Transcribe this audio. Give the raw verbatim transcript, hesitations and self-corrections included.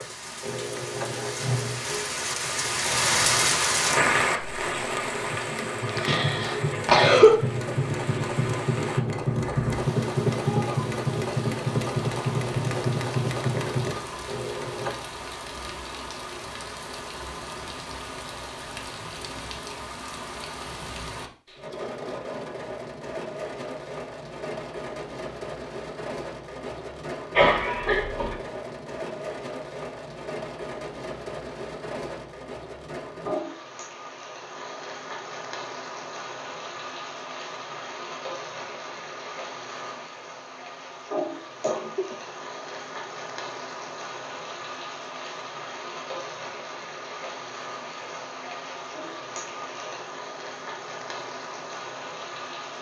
(no speech)